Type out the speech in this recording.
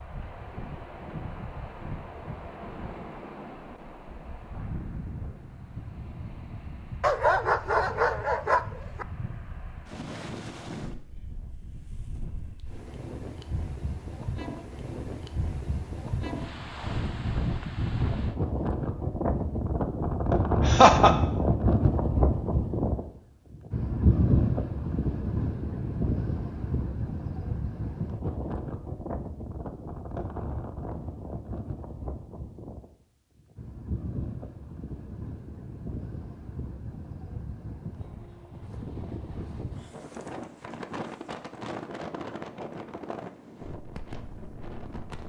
(no speech)